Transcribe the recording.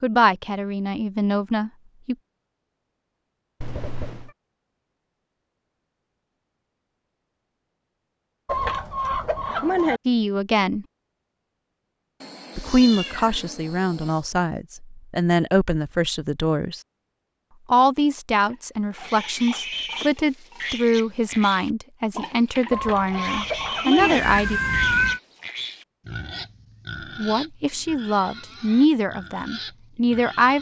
Goodbye, Katerina Ivanovna. See you again. The queen looked cautiously round on all sides, and then opened the first of the doors. All these doubts and reflections flitted through his mind as he entered the drawing room. Another idea. What if she loved neither of them, neither Ivan